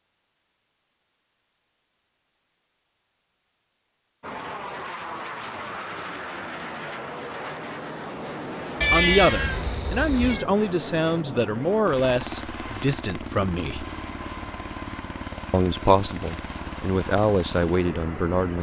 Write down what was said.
on the other, and I'm used only to sounds that are more or less distant from me. As long as possible, and with Alice I waited on Bernard